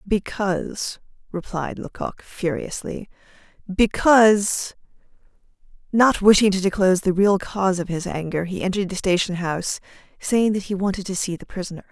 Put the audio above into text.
"Because," replied Lecoq furiously, "because—" Not wishing to disclose the real cause of his anger, he entered the station house, saying that he wanted to see the prisoner.